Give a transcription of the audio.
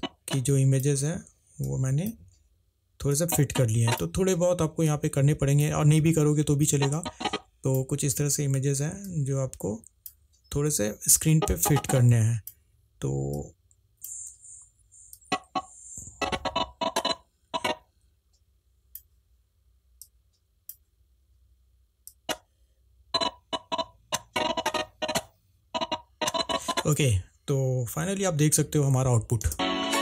की जो इमेजेस हैं वो मैंने थोड़े से फिट कर लिए हैं। तो थोड़े बहुत आपको यहाँ पे करने पड़ेंगे, और नहीं भी करोगे तो भी चलेगा। तो कुछ इस तरह से इमेजेस हैं जो आपको थोड़े से स्क्रीन पे फिट करने हैं। तो ओके, तो फाइनली आप देख सकते हो हमारा आउटपुट।